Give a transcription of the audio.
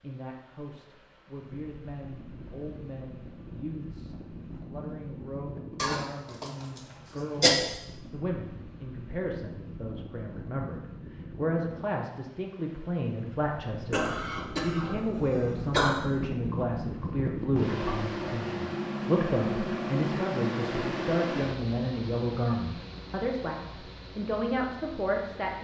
In that host were bearded men, old men, youths, a fluttering grove of gray-armed women, girls, the women, in comparison, those Graham remembered, were as a class distinctly plain and flat-chested. He became aware of someone urging a glass of clear fluid upon his attention, looked up, and discovered this was a dark young man in a yellow garment. "Mother's well, and going out to the forge, sat